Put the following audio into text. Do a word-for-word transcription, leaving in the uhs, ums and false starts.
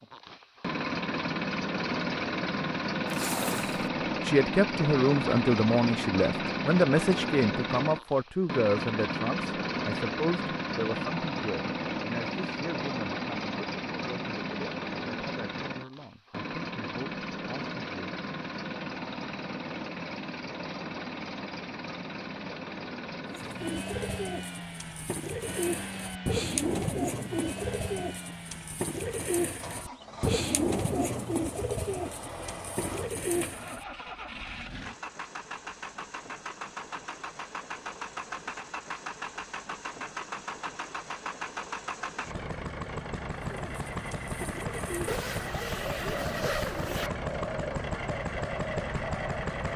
She had kept to her rooms until the morning she left. When the message came to come up for two girls and their trunks, I supposed there was something to it. And as this here woman had not been looking for work in the village, I thought I'd bring her along. I think we both constantly.